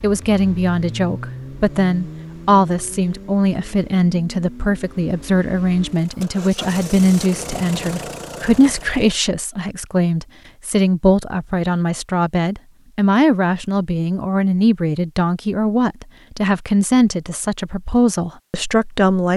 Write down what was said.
It was getting beyond a joke, but then all this seemed only a fit ending to the perfectly absurd arrangement into which I had been induced to enter. "Goodness gracious!" I exclaimed, sitting bolt upright on my straw bed. "Am I a rational being or an inebriated donkey or what, to have consented to such a proposal?" Struck dumb like